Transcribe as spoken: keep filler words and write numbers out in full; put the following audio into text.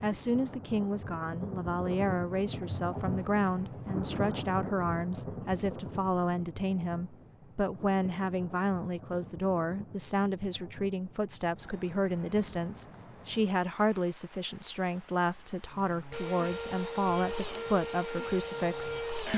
As soon as the king was gone, La Valliere raised herself from the ground and stretched out her arms as if to follow and detain him. But when, having violently closed the door, the sound of his retreating footsteps could be heard in the distance, she had hardly sufficient strength left to totter towards and fall at the foot of her crucifix.